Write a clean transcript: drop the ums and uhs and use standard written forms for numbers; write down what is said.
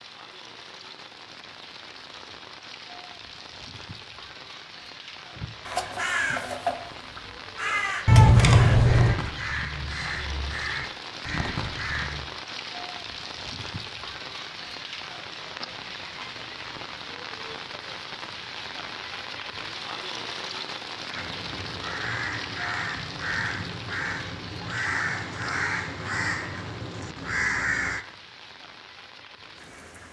(no speech)